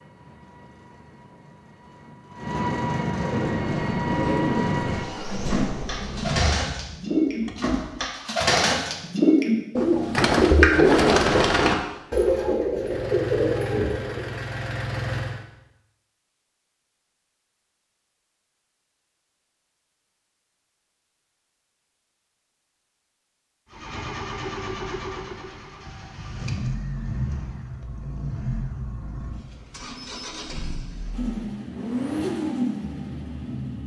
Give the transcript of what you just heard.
(no speech)